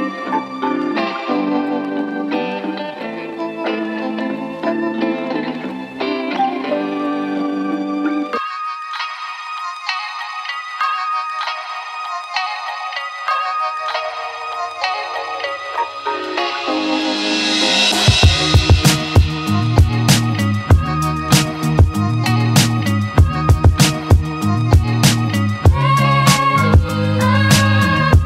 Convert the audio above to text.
(no speech)